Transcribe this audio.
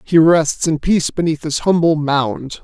He rests in peace beneath this humble mound.